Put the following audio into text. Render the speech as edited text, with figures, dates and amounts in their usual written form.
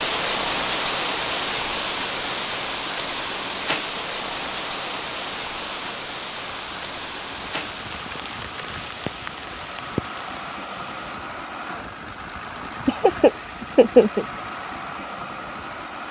(no speech)